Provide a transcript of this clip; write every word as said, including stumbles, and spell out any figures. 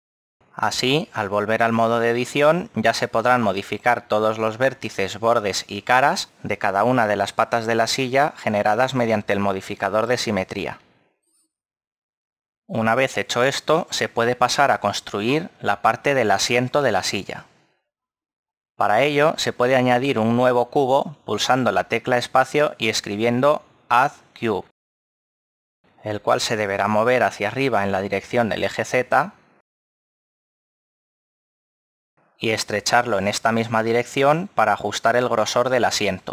Así, al volver al modo de edición, ya se podrán modificar todos los vértices, bordes y caras de cada una de las patas de la silla generadas mediante el modificador de simetría. Una vez hecho esto, se puede pasar a construir la parte del asiento de la silla. Para ello, se puede añadir un nuevo cubo pulsando la tecla espacio y escribiendo Add Cube, el cual se deberá mover hacia arriba en la dirección del eje Z y estrecharlo en esta misma dirección para ajustar el grosor del asiento.